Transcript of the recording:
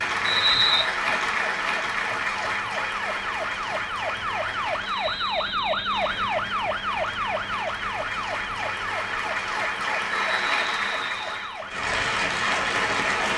(no speech)